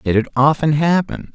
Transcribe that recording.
It'd often happen